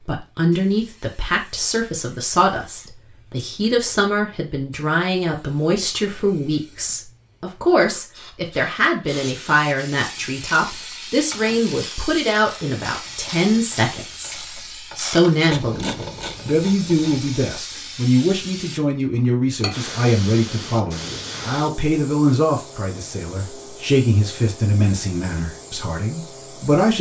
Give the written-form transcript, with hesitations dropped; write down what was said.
But underneath the packed surface of the sawdust, the heat of summer had been drying out the moisture for weeks. Of course, if there had been any fire in that treetop, this rain would put it out in about 10 seconds. So Nan believed. Whatever you do will be best. When you wish me to join you in your researches, I am ready to follow you. I'll pay the villains off, cried the sailor, shaking his fist in a menacing manner. Harding, but I should